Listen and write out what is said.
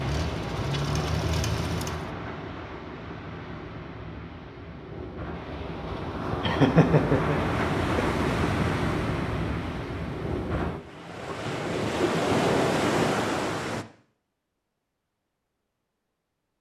(no speech)